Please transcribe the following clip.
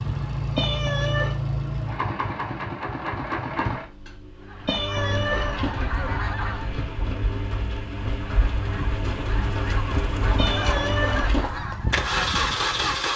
(no speech)